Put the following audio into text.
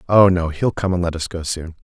Oh no, he'll come and let us go soon.